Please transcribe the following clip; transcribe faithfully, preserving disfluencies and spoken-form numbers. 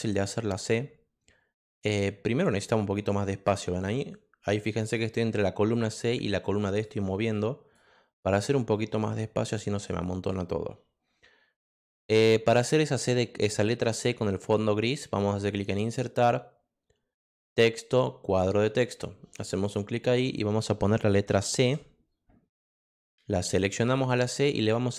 de hacer la C. Eh, primero necesitamos un poquito más de espacio, ¿ven ahí? Ahí fíjense que estoy entre la columna C y la columna D, estoy moviendo para hacer un poquito más de espacio, así no se me amontona todo. Eh, para hacer esa, C de, esa letra C con el fondo gris, vamos a hacer clic en insertar, texto, cuadro de texto. Hacemos un clic ahí y vamos a poner la letra C. La seleccionamos a la C y le vamos